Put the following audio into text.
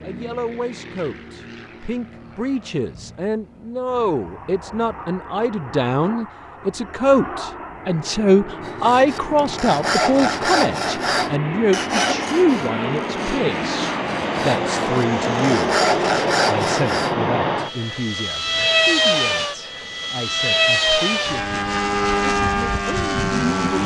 a yellow waistcoat, pink breeches, and no, it's not an eiderdown, it's a coat. And so I crossed out the full comment and wrote the true one in its place. That's 3 to you, I said without enthusiasm. Idiot, I said appreciatively.